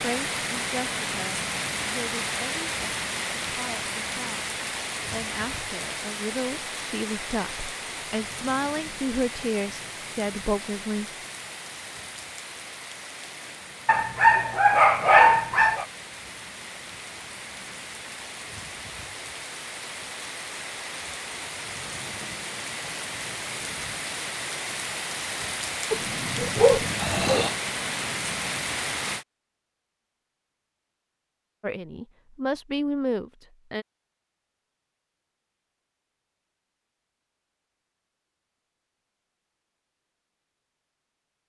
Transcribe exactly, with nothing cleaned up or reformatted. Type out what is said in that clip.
Frank and Jessica heard everything quietly fast, and after a little she looked up, and smiling through her tears, said brokenly, or any, must be removed, and